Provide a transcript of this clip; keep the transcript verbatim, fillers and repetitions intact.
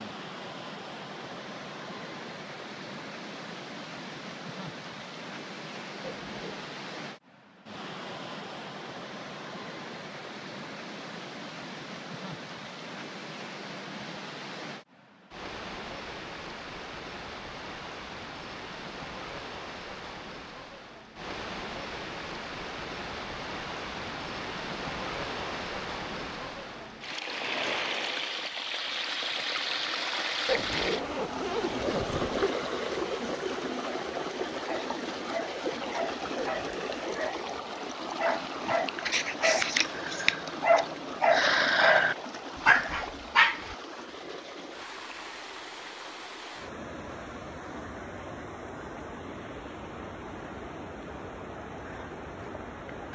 (no speech)